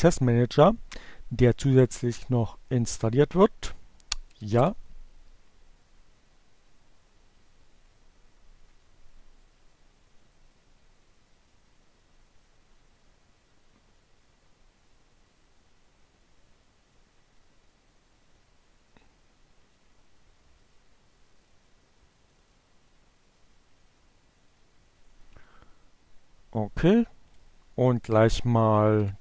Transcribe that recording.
Testmanager, der zusätzlich noch installiert wird. Ja. Okay. Und gleich mal